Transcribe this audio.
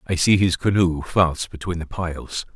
I see his canoe fast between the piles.